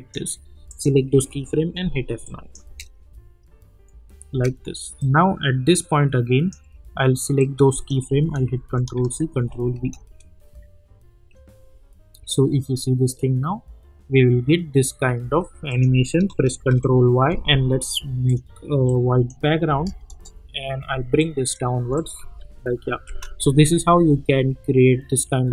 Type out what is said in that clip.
this. Select those keyframe and hit F9 like this. Now at this point again I'll select those keyframe, I'll hit Ctrl C, Ctrl V. So if you see this thing now, we will get this kind of animation. Press Ctrl Y and let's make a white background and I'll bring this downwards like, yeah. So this is how you can create this kind of